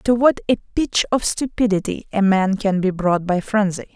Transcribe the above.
To what a pitch of stupidity a man can be brought by frenzy.